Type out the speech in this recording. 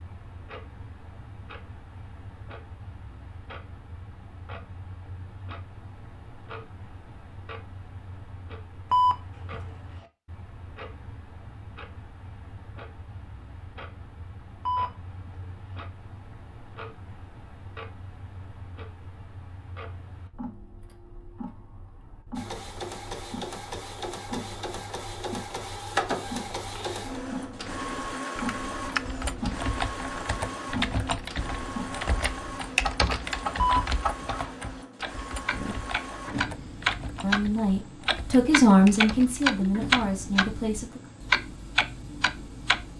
Light took his arms and concealed them in a forest near the place of the